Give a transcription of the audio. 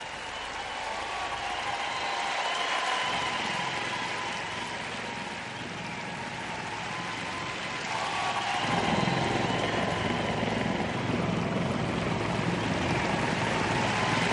(no speech)